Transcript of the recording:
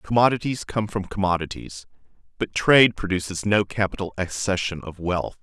Commodities come from commodities, but trade produces no capital accession of wealth.